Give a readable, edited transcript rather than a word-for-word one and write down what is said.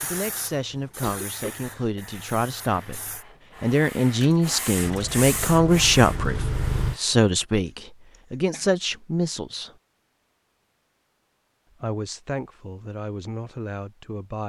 The next session of Congress they concluded to try to stop it, and their ingenious scheme was to make Congress shot-proof, so to speak, against such missiles. I was thankful that I was not allowed to abide